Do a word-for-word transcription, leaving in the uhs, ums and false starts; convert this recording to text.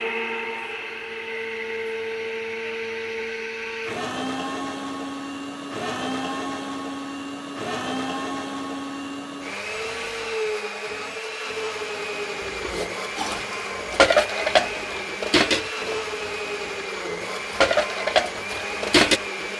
(no speech)